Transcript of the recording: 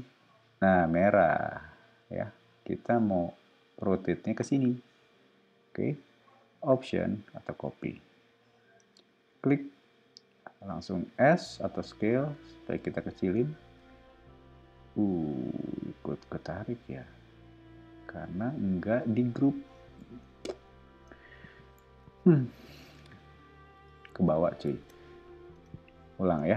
Nah, merah ya. Kita mau rotate-nya ke sini. Oke. Option atau copy. Klik langsung S atau scale supaya kita kecilin. Ikut ketarik ya. Karena enggak di grup. Ke bawah cuy. Ulang ya.